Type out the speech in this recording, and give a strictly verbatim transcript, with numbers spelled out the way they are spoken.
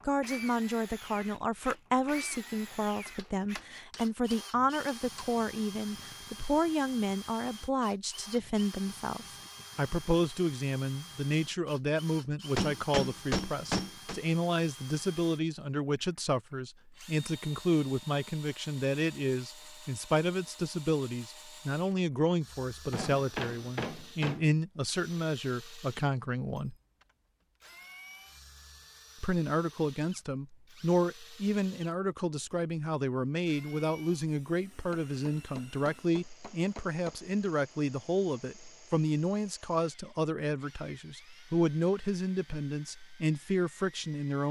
guards of Manjor the Cardinal are forever seeking quarrels with them, and for the honor of the corps even, the poor young men are obliged to defend themselves. I propose to examine the nature of that movement which I call the Free Press, to analyze the disabilities under which it suffers, and to conclude with my conviction that it is, in spite of its disabilities, not only a growing force but a salutary one, and in a certain measure a conquering one. Print an article against him, nor even an article describing how they were made, without losing a great part of his income, directly and perhaps indirectly the whole of it, from the annoyance caused to other advertisers, who would note his independence and fear friction in their own